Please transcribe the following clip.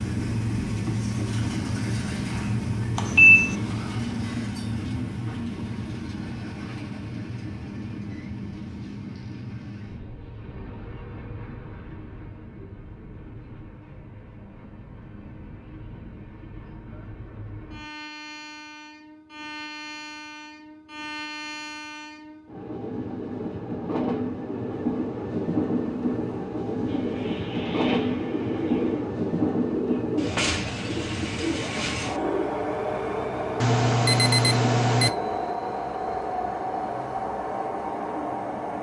(no speech)